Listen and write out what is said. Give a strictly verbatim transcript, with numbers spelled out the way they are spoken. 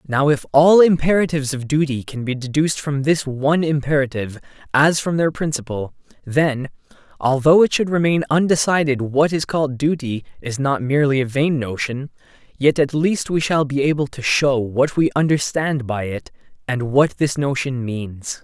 Now if all imperatives of duty can be deduced from this one imperative, as from their principle, then, although it should remain undecided what is called duty is not merely a vain notion, yet at least we shall be able to show what we understand by it and what this notion means.